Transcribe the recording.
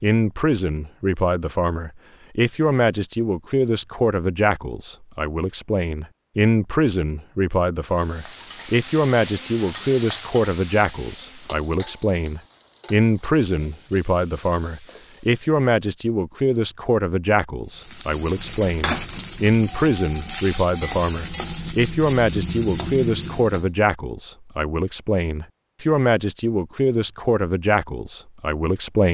"In prison," replied the farmer. "If your majesty will clear this court of the jackals, I will explain." "In prison," replied the farmer. "If your majesty will clear this court of the jackals, I will explain." "In prison," replied the farmer. "If your majesty will clear this court of the jackals, I will explain." "In prison," replied the farmer. "If your majesty will clear this court of the jackals, I will explain." "If your majesty will clear this court of the jackals, I will explain."